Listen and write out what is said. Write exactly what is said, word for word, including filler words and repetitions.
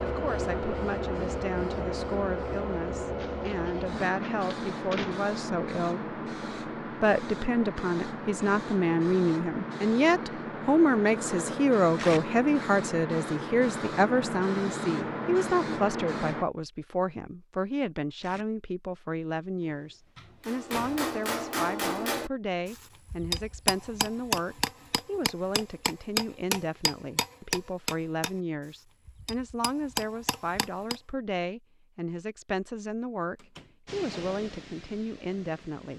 Of course, I put much of this down to the score of illness and of bad health before he was so ill. But depend upon it, he's not the man we knew him. And yet, Homer makes his hero go heavy-hearted as he hears the ever-sounding sea. He was not flustered by what was before him, for he had been shadowing people for eleven years. And as long as there was five dollars per day and his expenses in the work, he was willing to continue indefinitely, people for eleven years. And as long as there was five dollars per day and his expenses in the work, he was willing to continue indefinitely.